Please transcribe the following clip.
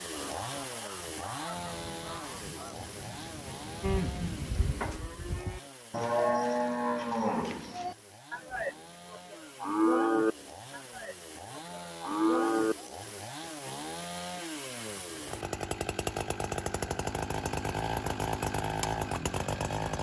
(no speech)